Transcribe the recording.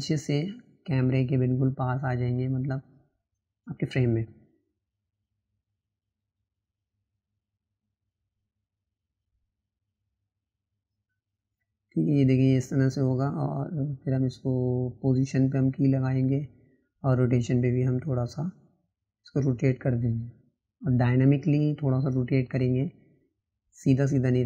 अच्छे से कैमरे के बिल्कुल पास आ जाएंगे, मतलब आपके फ्रेम में। ठीक है, ये देखिए इस तरह से होगा। और फिर हम इसको पोजीशन पे हम की लगाएंगे और रोटेशन पे भी हम थोड़ा सा इसको रोटेट कर देंगे और डायनामिकली थोड़ा सा रोटेट करेंगे, सीधा सीधा नहीं